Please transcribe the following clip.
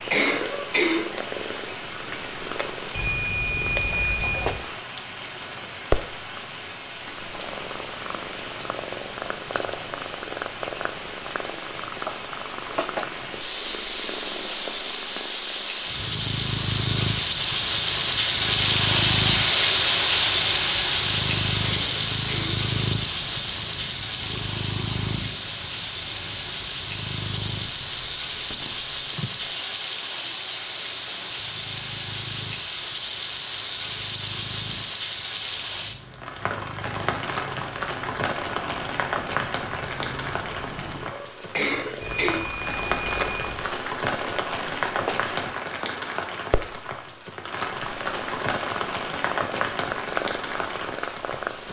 (no speech)